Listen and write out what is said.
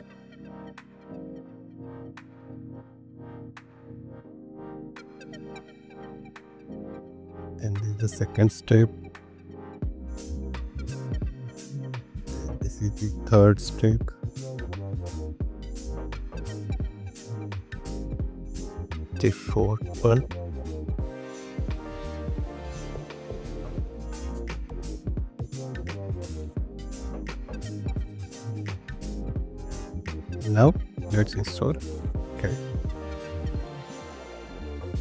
And this is the second step. This is the third step. The fourth one. Now let's install. Okay.